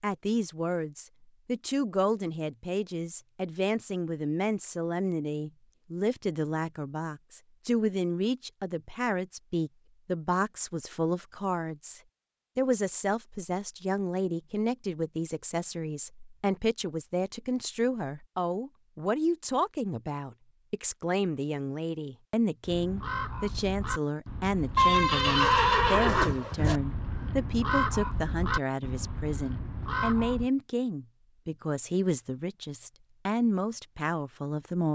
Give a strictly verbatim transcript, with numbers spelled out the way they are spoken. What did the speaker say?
At these words, the two golden-haired pages, advancing with immense solemnity, lifted the lacquer box to within reach of the parrot's beak. The box was full of cards. There was a self-possessed young lady connected with these accessories, and Pitcher was there to construe her. "Oh, what are you talking about?" exclaimed the young lady. And the king, the chancellor, and the chamberlain failed to return. The people took the hunter out of his prison and made him king, because he was the richest and most powerful of them all.